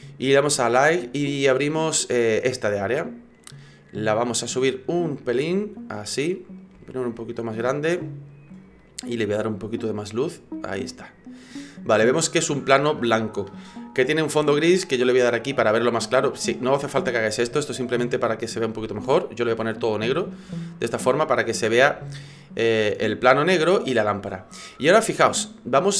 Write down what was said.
Y le damos a like y abrimos esta de área. La vamos a subir un pelín, así, poner un poquito más grande. Y le voy a dar un poquito de más luz. Ahí está. Vale, vemos que es un plano blanco, que tiene un fondo gris, que yo le voy a dar aquí para verlo más claro. Sí, no hace falta que hagáis esto es simplemente para que se vea un poquito mejor. Yo le voy a poner todo negro, de esta forma, para que se vea el plano negro y la lámpara. Y ahora fijaos, vamos